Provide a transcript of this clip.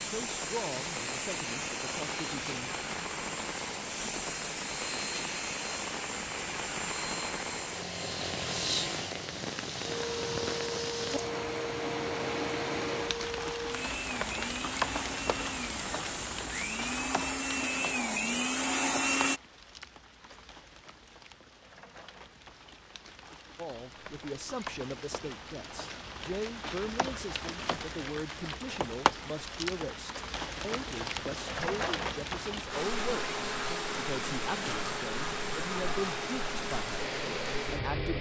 so strong is the sentiment that the Constitution with the assumption of the state debts. Jay firmly insisted that the word conditional must be erased. Anchorage thus told in Jefferson's own words, because he afterwards claimed that he had been duped by her, and acted